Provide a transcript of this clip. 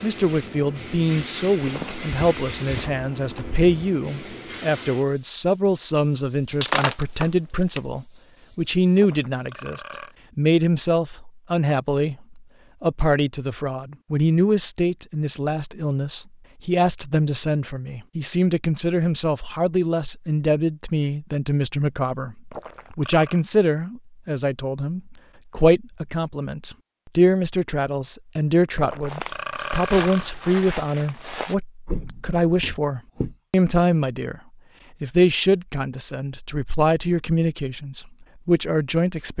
Mr. Wickfield being so weak and helpless in his hands as to pay you, afterwards, several sums of interest on a pretended principal, which he knew did not exist, made himself, unhappily, a party to the fraud. When he knew his state in this last illness, he asked them to send for me. He seemed to consider himself hardly less indebted to me than to Mr. Micawber, which I consider, as I told him, quite a compliment. Dear Mr. Traddles, and dear Trotwood, Papa once free with honour, what could I wish for? At the same time, my dear, if they should condescend to reply to your communications, which are joint